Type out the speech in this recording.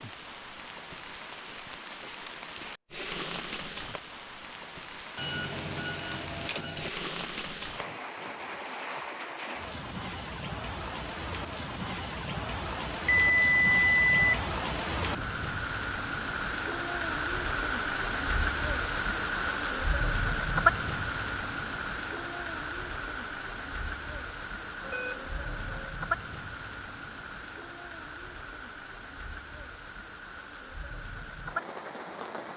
(no speech)